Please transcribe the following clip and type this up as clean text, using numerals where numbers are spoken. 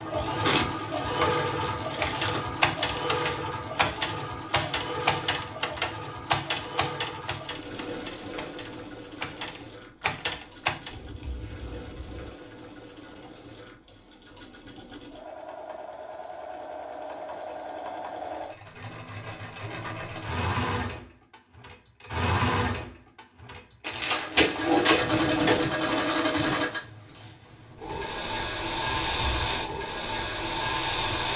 (no speech)